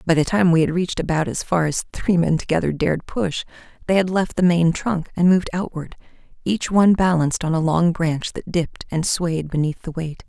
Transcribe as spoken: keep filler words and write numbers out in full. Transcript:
By the time we had reached about as far as three men together dared push, they had left the main trunk and moved outward, each one balanced on a long branch that dipped and swayed beneath the weight.